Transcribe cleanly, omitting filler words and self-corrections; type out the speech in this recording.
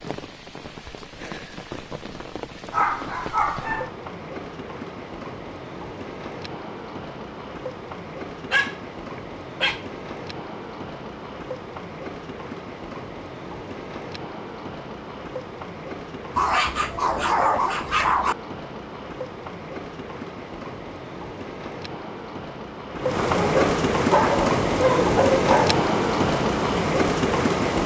(no speech)